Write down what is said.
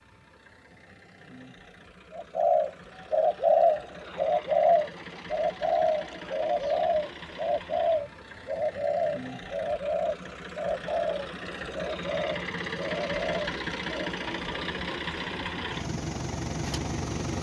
(no speech)